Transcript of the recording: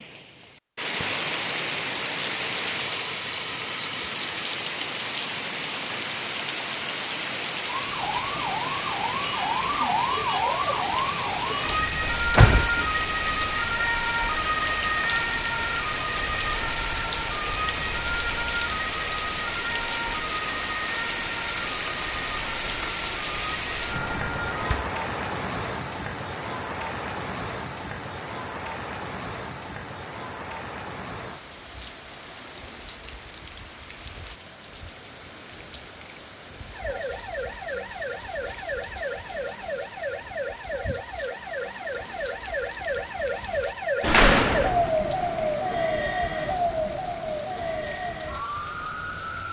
(no speech)